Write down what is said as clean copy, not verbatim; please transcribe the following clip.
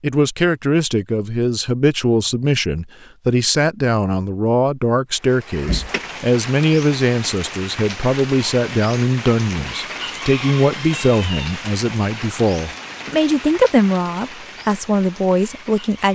It was characteristic of his habitual submission that he sat down on the raw, dark staircase, as many of his ancestors had probably sat down in dungeons, taking what befell him as it might befall. What made you think of them, Rob? Asked one of the boys, looking at